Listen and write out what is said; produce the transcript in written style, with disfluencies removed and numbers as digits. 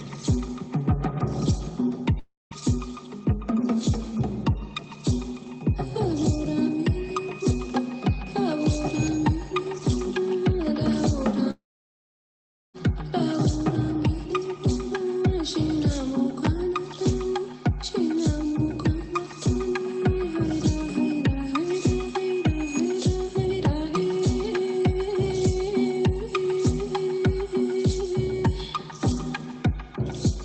(no speech)